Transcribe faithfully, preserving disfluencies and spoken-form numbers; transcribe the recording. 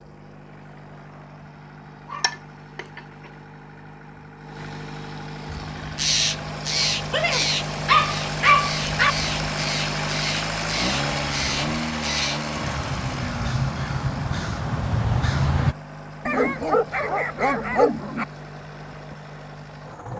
(no speech)